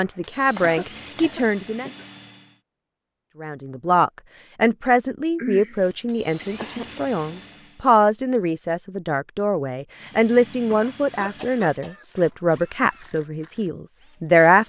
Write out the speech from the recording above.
onto the cab rank, he turned the next, rounding the block, and presently reapproaching the entrance to Troyon's, paused in the recess of a dark doorway, and lifting one foot after another, slipped rubber caps over his heels. Thereafter